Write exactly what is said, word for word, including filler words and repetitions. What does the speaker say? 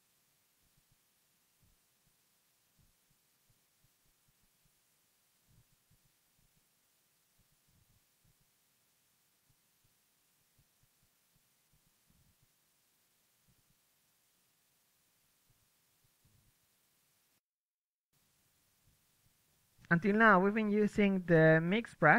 Until now, we've been using the mix brush